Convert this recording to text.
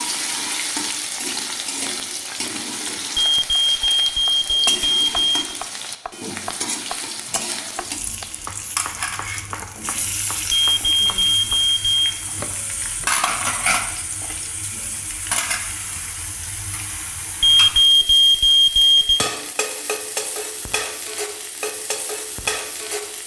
(no speech)